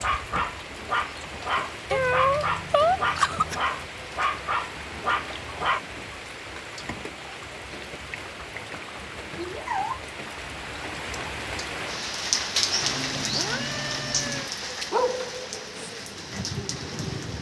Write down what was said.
(no speech)